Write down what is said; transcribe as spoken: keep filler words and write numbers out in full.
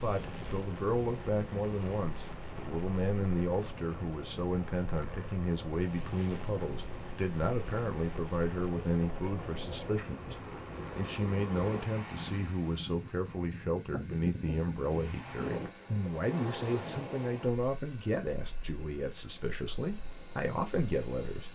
But, though the girl looked back more than once, the little man in the ulster, who was so intent on picking his way between the puddles, did not apparently provide her with any food for suspicions, and she made no attempt to see who was so carefully sheltered beneath the umbrella he carried. "And why do you say it's something I don't often get?" asked Juliet suspiciously. "I often get letters.